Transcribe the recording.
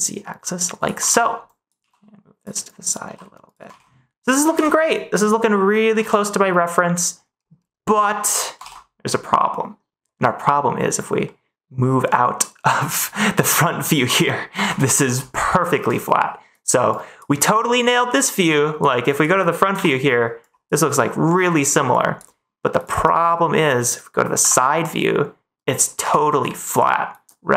z-axis like so. And move this to the side a little bit. So this is looking great. This is looking really close to my reference, but there's a problem. And our problem is if we move out of the front view here, this is perfectly flat. So we totally nailed this view. Like if we go to the front view here, this looks like really similar. But the problem is, if we go to the side view, it's totally flat.